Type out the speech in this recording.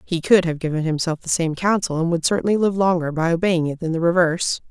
He could have given himself the same counsel and would certainly live longer by obeying it than the reverse.